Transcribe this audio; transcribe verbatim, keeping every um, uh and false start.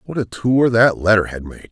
What a tour that letterhead made.